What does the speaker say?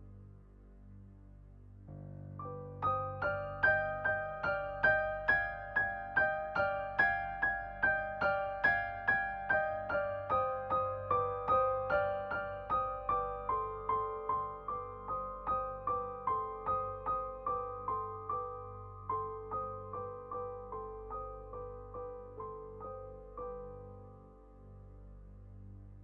(no speech)